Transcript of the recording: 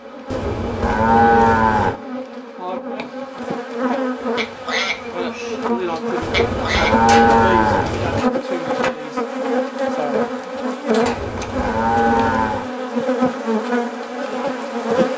Really like good these. We don't have too many of these. So